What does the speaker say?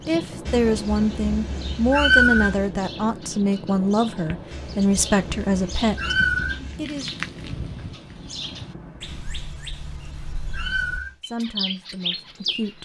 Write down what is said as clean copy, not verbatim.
If there is one thing more than another that ought to make one love her and respect her as a pet, it is sometimes the most acute.